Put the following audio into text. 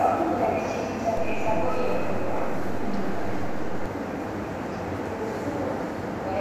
(no speech)